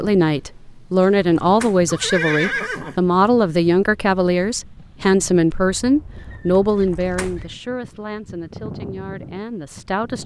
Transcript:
knight, learned in all the ways of chivalry, the model of the younger cavaliers, handsome in person, noble in bearing, the surest lance in the tilting yard, and the stoutest